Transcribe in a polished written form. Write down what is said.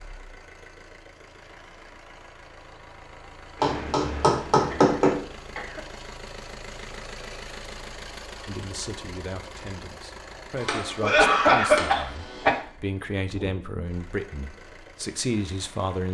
And in the city without attendance, Proteus writes that Constantine, being created emperor in Britain, succeeded his father in